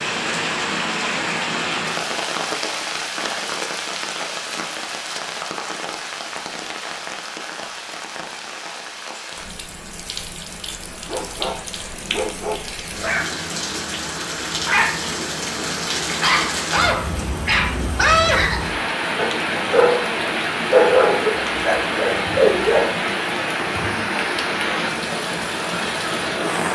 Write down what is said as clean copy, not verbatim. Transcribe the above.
(no speech)